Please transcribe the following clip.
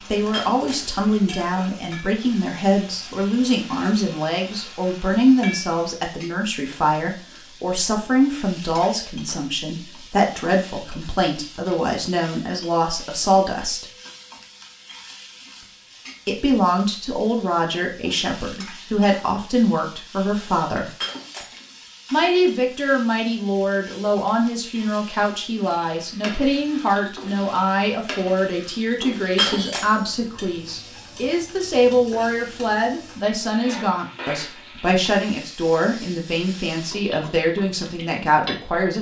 They were always tumbling down and breaking their heads, or losing arms and legs, or burning themselves at the nursery fire, or suffering from doll's consumption, that dreadful complaint otherwise known as loss of sawdust. It belonged to Old Roger, a shepherd, who had often worked for her father. Mighty Victor, mighty lord, Low on his funeral couch he lies, No pitying heart, no eye afford A tear to grace his obsequies. Is the sable warrior fled? Thy son is gone. By shutting its door in the vain fancy of there doing something that God requires